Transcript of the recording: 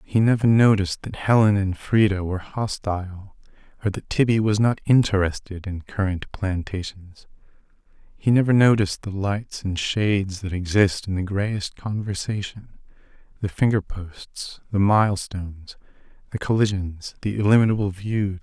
He never noticed that Helen and Frida were hostile, or that Tibby was not interested in current plantations. He never noticed the lights and shades that exist in the grayest conversation, the finger posts, the milestones, the collisions, the illimitable view